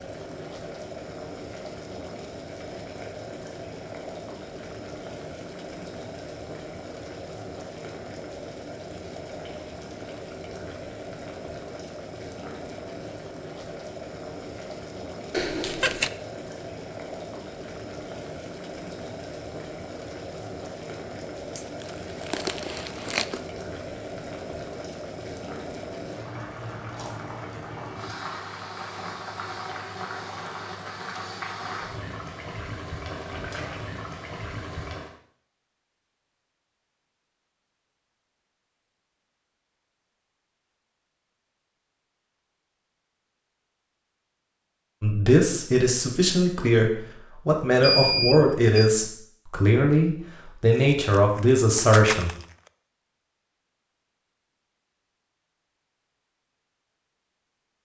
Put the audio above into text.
This it is sufficiently clear what matter of word it is, clearly the nature of this assertion.